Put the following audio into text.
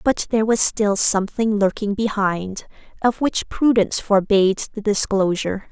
but there was still something lurking behind, of which prudence forbade the disclosure.